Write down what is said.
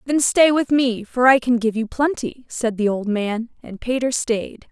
"Then stay with me, for I can give you plenty," said the old man, and Peter stayed.